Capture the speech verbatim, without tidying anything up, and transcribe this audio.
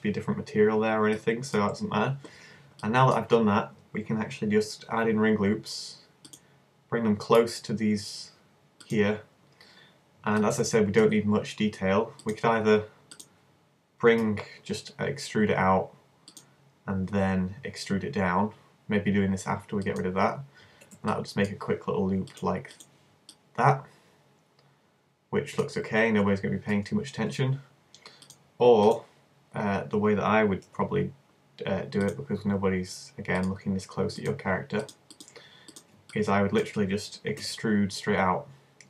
be a different material there or anything, so that doesn't matter. And now that I've done that, we can actually just add in ring loops, bring them close to these here, and as I said, we don't need much detail. We could either bring, just extrude it out and then extrude it down, maybe doing this after we get rid of that, and that will just make a quick little loop like that, which looks okay, nobody's going to be paying too much attention. Or uh, the way that I would probably uh, do it, because nobody's, again, looking this close at your character, is I would literally just extrude straight out